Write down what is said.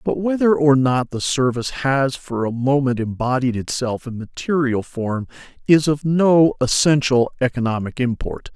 But whether or not the service has for a moment embodied itself in material form is of no essential economic import.